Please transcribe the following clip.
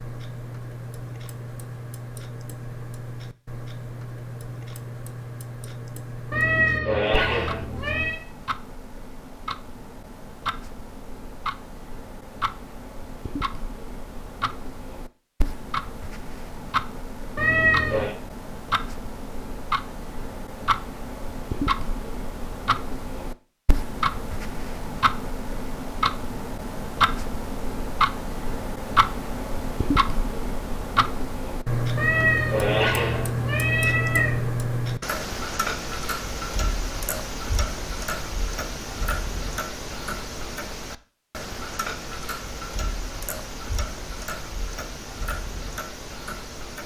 (no speech)